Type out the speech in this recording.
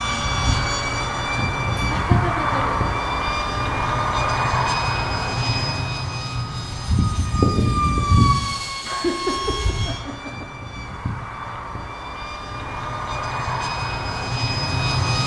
(no speech)